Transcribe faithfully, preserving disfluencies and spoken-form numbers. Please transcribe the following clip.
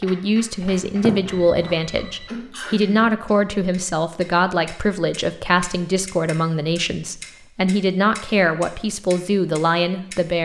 he would use to his individual advantage. He did not accord to himself the godlike privilege of casting discord among the nations, and he did not care what peaceful zoo the lion, the bear,